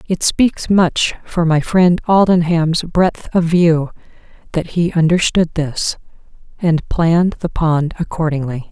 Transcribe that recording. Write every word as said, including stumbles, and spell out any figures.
It speaks much for my friend Aldenham's breadth of view that he understood this and planned the pond accordingly.